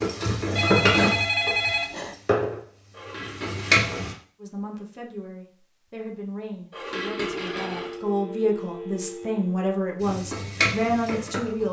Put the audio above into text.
was the month of February. There had been rain. The roads were bad. The old vehicle, this thing, whatever it was, ran on its two wheels.